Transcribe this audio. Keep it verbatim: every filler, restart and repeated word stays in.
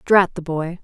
Drat the boy.